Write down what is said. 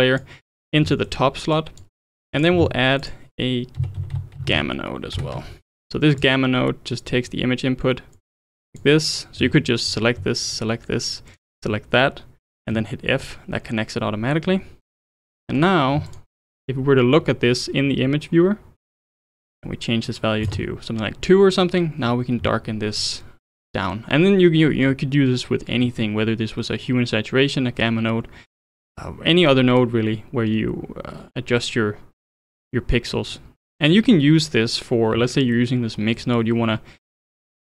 layer into the top slot, and then we'll add a gamma node as well. So this gamma node just takes the image input like this. So you could just select this, select that, and then hit F. That connects it automatically. And now, if we were to look at this in the image viewer, and we change this value to something like 2 or something, now we can darken this down. And then you could do this with anything, whether this was a hue and saturation, a gamma node, any other node really, where you adjust your pixels. And you can use this for, let's say you're using this mix node, you want to